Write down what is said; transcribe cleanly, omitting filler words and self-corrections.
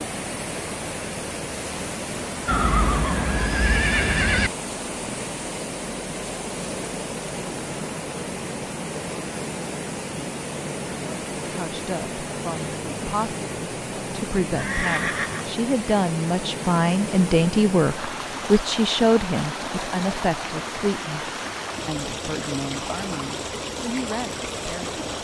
Touched up from pockets to prevent panic. She had done much fine and dainty work, which she showed him with unaffected sweetness. And Ferdinand Armand, who he read